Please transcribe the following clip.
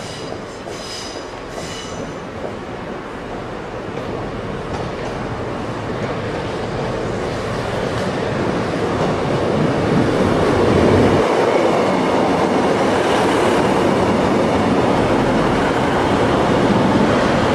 (no speech)